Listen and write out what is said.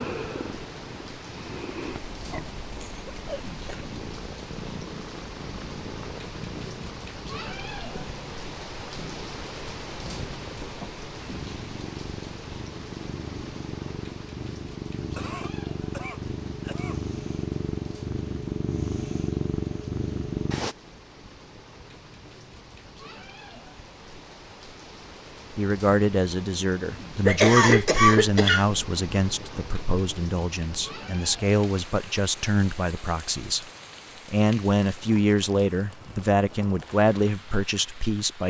He regarded as a deserter. The majority of peers in the House was against the proposed indulgence, and the scale was but just turned by the proxies. And when, a few years later, the Vatican would gladly have purchased peace by